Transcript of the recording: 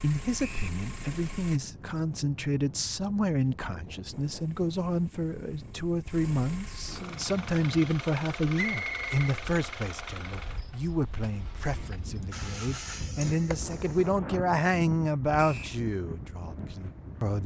In his opinion, everything is concentrated somewhere in consciousness and goes on for 2 or 3 months, sometimes even for half a year. In the first place, General, you were playing preference in the grade, and in the second we don't care a hang about you," drawled Clete.